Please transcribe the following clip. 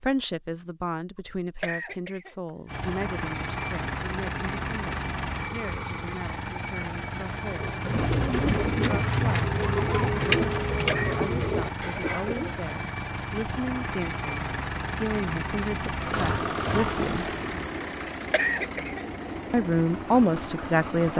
Friendship is the bond between a pair of kindred souls, united in their strength and yet independent. Marriage is a matter concerning the whole. Trust, love, and of yourself will be always there, listening, dancing, feeling her fingertips pressed with you. My room almost exactly as